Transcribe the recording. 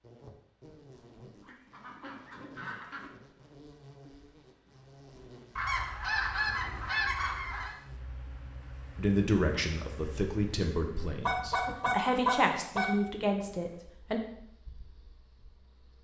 in the direction of the thickly timbered plains. A heavy chest was moved against it, and